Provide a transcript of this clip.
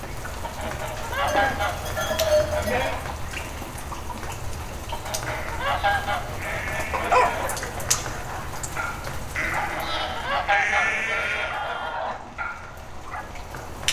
(no speech)